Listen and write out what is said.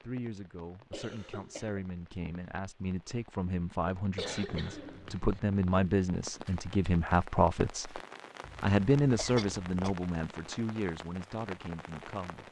3 years ago, a certain Count Seriman came and asked me to take from him 500 sequins, to put them in my business, and to give him half profits. I had been in the service of the nobleman for 2 years when his daughter came from Kub.